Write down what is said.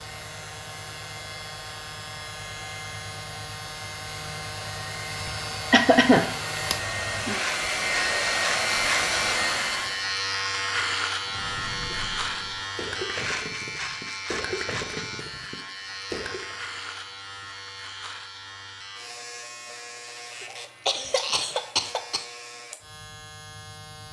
(no speech)